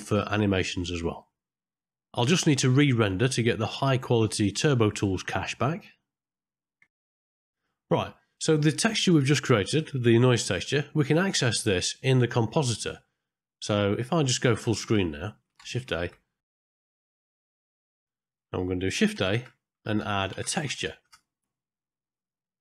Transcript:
for animations as well. I'll just need to re-render to get the high quality Turbo Tools cache back. Right, so the texture we've just created, the noise texture, we can access this in the compositor. So if I just go full screen now, Shift A, I'm going to do Shift A and add a texture.